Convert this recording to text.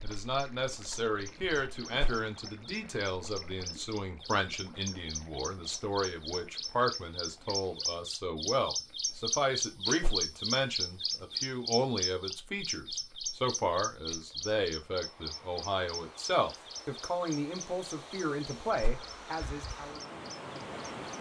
It is not necessary here to enter into the details of the ensuing French and Indian War, the story of which Parkman has told us so well. Suffice it briefly to mention a few only of its features, so far as they affect the Ohio itself. Of calling the impulse of fear into play, as is our